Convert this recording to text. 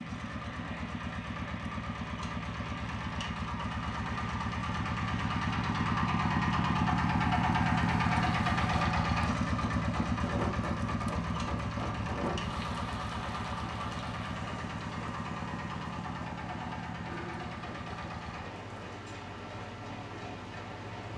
(no speech)